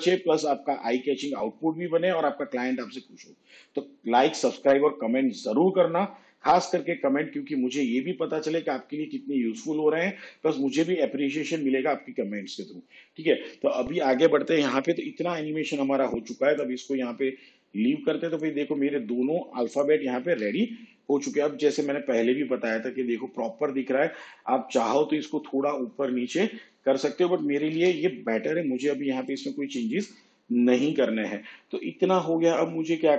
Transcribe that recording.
Plus आपका eye catching output भी बने और आपका क्लाइंट आपसे खुश हो। तो लाइक, सब्सक्राइब और कमेंट जरूर करना, खास करके कमेंट, क्योंकि मुझे ये भी पता चले कि आपके लिए कितने यूजफुल हो रहे हैं, प्लस मुझे भी अप्रिशिएशन मिलेगा आपकी कमेंट्स के थ्रू। ठीक है, तो अभी आगे बढ़ते हैं। यहाँ पे तो इतना एनिमेशन हमारा हो चुका है, तब इसको यहाँ पे लीव करते हैं। तो भाई देखो मेरे दोनों अल्फाबेट यहाँ पे रेडी हो चुके हैं। अब जैसे मैंने पहले भी बताया था कि देखो प्रॉपर दिख रहा है, आप चाहो तो इसको थोड़ा ऊपर नीचे कर सकते हो, बट मेरे लिए ये बेटर है, मुझे अभी यहाँ पे इसमें कोई चेंजेस नहीं करने हैं। तो इतना हो गया। अब मुझे क्या